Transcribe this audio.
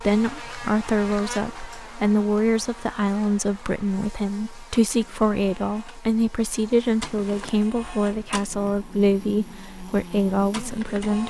Then Arthur rose up, and the warriors of the islands of Britain with him, to seek for Eidoel, and they proceeded until they came before the castle of Levi, where Eidoel was imprisoned.